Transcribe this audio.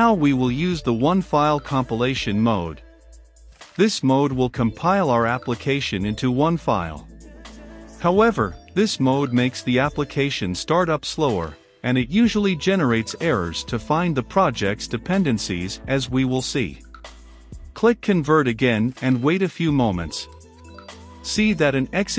Now we will use the one-file compilation mode. This mode will compile our application into one file. However, this mode makes the application start up slower, and it usually generates errors to find the project's dependencies, as we will see. Click Convert again and wait a few moments. See that an exit